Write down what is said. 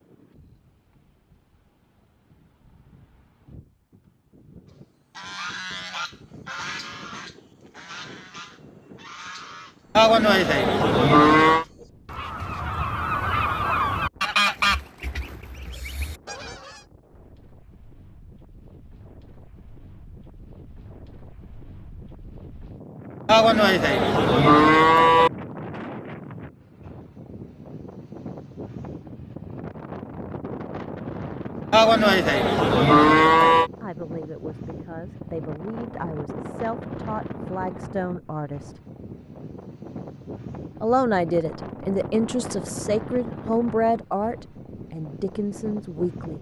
¿Cuándo vais a ir? ¿Cuándo vais a ir? ¿Cuándo vais a ir? I believe it was because they believed I was a self-taught flagstone artist. Alone I did it, in the interests of sacred, homebred art and Dickinson's Weekly.